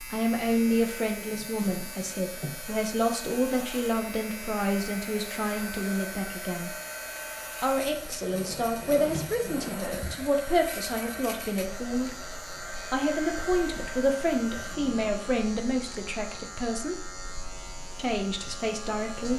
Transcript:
I am only a friendless woman, I said, who has lost all that she loved and prized and who is trying to win it back again. Our excellent Starkweather has written to her, to what purpose I have not been informed. I have an appointment with a friend, a female friend, a most attractive person. Changed his face darkly.